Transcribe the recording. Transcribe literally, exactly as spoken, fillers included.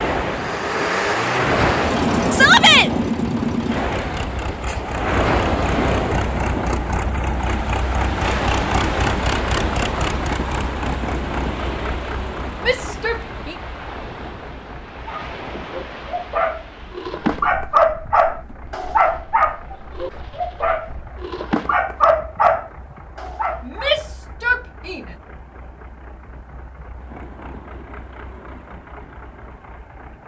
Stop it! Mister Pete. Mister Peanut.